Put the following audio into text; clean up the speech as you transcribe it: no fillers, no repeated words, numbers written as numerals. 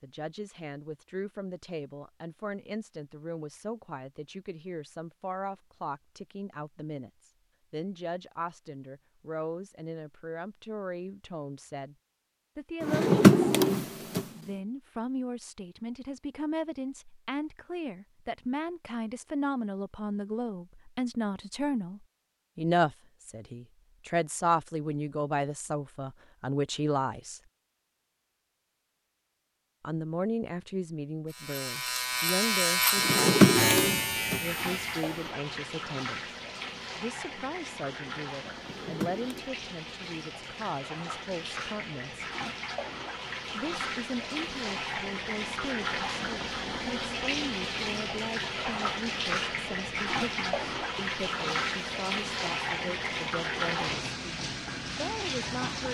The judge's hand withdrew from the table, and for an instant the room was so quiet that you could hear some far-off clock ticking out the minutes. Then Judge Ostrander rose and in a peremptory tone said, "The theologians, then from your statement it has become evident and clear that mankind is phenomenal upon the globe, and not eternal." "Enough," said he. "Tread softly when you go by the sofa on which he lies." On the morning after his meeting with Burleigh, the young barrister with his grieved and anxious attendants. This surprised Sergeant Doolittle, and led him to attempt to read its cause in his host's countenance. "This is an intellectual or spiritual state. To explain which you are obliged to have recourse to sensitive witness." In quickly, she saw his thoughts revert to the dead brother. Barry was not